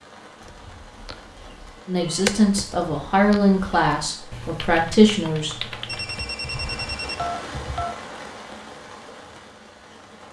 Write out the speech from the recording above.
and the existence of a hireling class of practitioners